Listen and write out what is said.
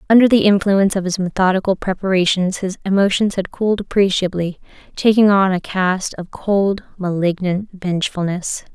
Under the influence of his methodical preparations, his emotions had cooled appreciably, taking on a cast of cold, malignant vengefulness.